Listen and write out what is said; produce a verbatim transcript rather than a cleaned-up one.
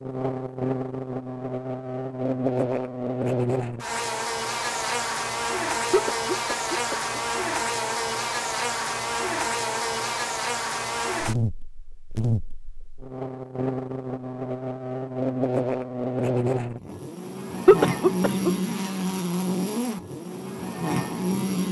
(no speech)